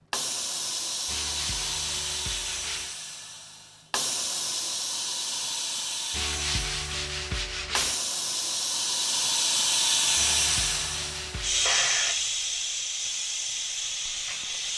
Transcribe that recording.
(no speech)